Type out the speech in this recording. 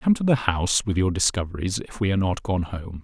Come to the house with your discoveries if we are not gone home.